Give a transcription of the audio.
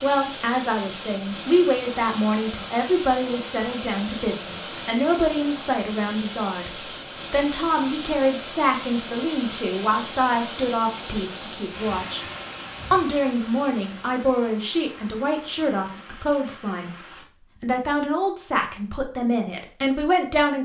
Well, as I was saying, we waited that morning till everybody was settled down to business, and nobody in sight around the yard. Then Tom he carried the sack into the lean-to, whilst I stood off a piece to keep watch. During the morning I borrowed a sheet and a white shirt off of the clothes line, and I found an old sack and put them in it, and we went down and